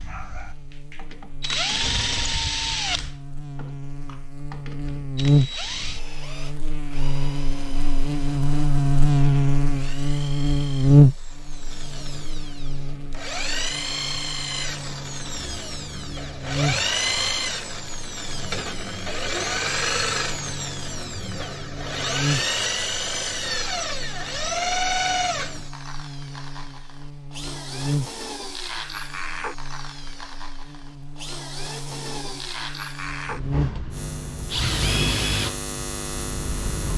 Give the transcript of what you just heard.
(no speech)